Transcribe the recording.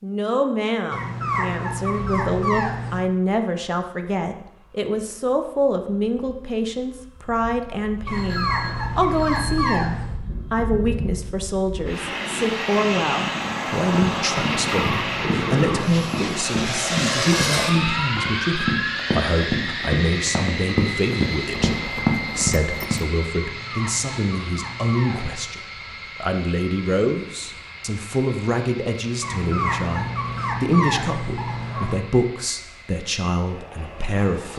No, ma'am, he answered with a look I never shall forget. It was so full of mingled patience, pride, and pain. I'll go and see him. I've a weakness for soldiers, sick or well. Why not transfer and let her horse and see to hit about any plans were drifting? I hope I may someday be favoured with it, said Sir Wilfrid in suddenly his own question. And Lady Rose, so full of ragged edges to an English eye, the English couple, with their books, their child, and a pair of